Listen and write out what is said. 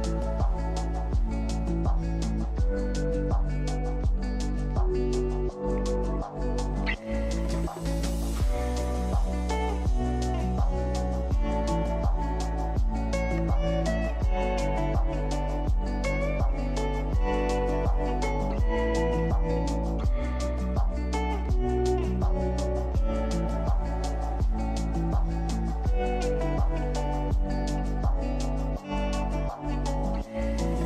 (no speech)